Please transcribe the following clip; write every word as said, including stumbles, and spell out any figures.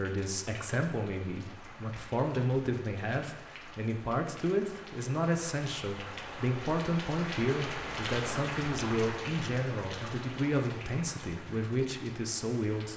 this example maybe, what form the motive may have and imparts to it is not essential. The important point here is that something is willed in general and the degree of intensity with which it is so willed